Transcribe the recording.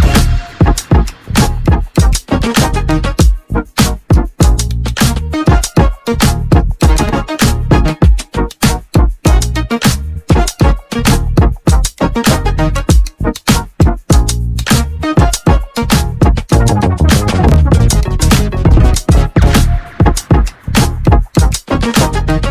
(no speech)